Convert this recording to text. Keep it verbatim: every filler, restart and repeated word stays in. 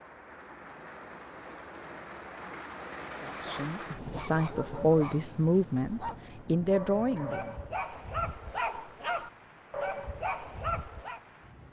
Sight of all this movement in their drawing room.